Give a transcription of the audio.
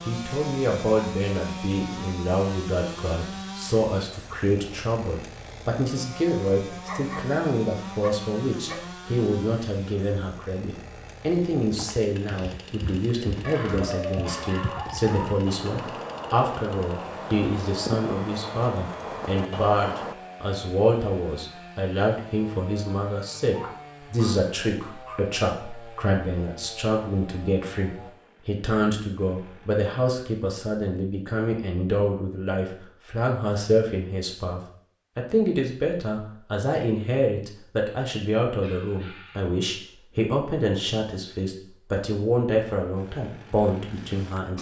He told me about Bernard being in love with that girl so as to create trouble. But Mrs. Gilroy still clung with a force for which he would not have given her credit. "Anything you say now would be used in evidence against you," said the policeman. "After all, he is the son of his father, and bad as Walter was, I loved him for his mother's sake." "This is a trick, a trap," cried Bernard, struggling to get free. He turned to go, but the housekeeper, suddenly becoming endowed with life, flung herself in his path. "I think it is better, as I inherit, that I should be out of the room. I wish—" He opened and shut his fist. "But you won't die for a long time," bond between her and